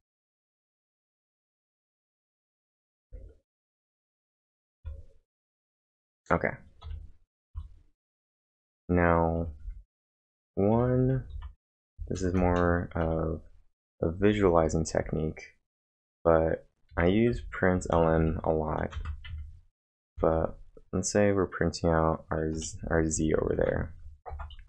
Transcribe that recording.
Okay. Now, this is more of a visualizing technique, but I use println a lot. But let's say we're printing out our Z over there.